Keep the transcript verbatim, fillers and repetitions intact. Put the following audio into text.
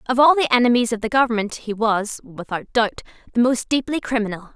Of all the enemies of the government, he was, without doubt, the most deeply criminal.